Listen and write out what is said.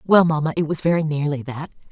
Well, Mama, it was very nearly that.